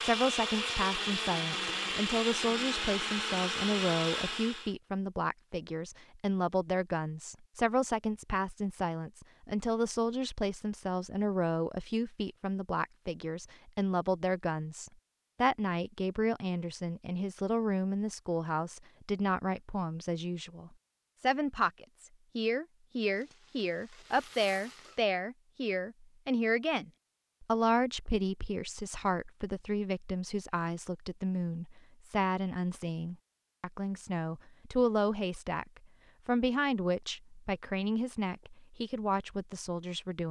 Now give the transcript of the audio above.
Several seconds passed in silence, until the soldiers placed themselves in a row a few feet from the black figures and leveled their guns. Several seconds passed in silence, until the soldiers placed themselves in a row a few feet from the black figures and leveled their guns. That night, Gabriel Anderson, in his little room in the schoolhouse, did not write poems as usual. 7 pockets. Here, here, here, up there, here, and here again. A large pity pierced his heart for the 3 victims whose eyes looked at the moon, sad and unseeing, crackling snow, to a low haystack, from behind which, by craning his neck, he could watch what the soldiers were doing.